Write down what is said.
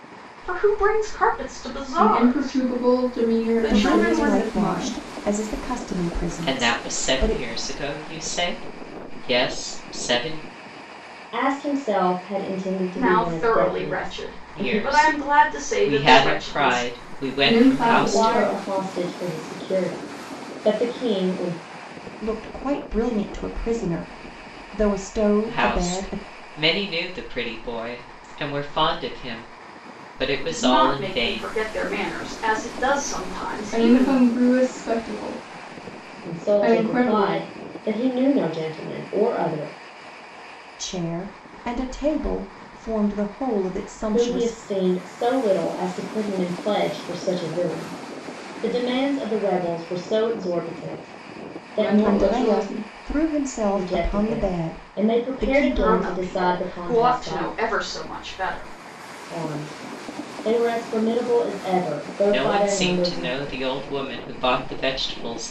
For who brings carpets to bazaar? An imperturbable demeanor. The children were whitewashed, as is the custom in prisons. And that was 7 years ago, you say? Yes, 7. Ask himself had intended to now be thoroughly wretched. Years. But I'm glad to say that we haven't tried. We went from house to a hostage for his security. But the king looked quite brilliant to a prisoner, though a stove, a bed. Many knew the pretty boy, and were fond of him, but it was all in vain. Forget their manners, as it does sometimes. An incongruous spectacle. And Sultan replied that he knew no gentleman or other. Chair and a table formed the whole of its sumptuous. Whom he esteemed so little as to put him in pledge for such a villain. The demands of the rebels were so exorbitant that Andrea threw himself upon the bed, and they prepared again to decide the contest. Who ought to know ever so much better. They were as formidable as ever. No one seemed to know the old woman who bought the vegetables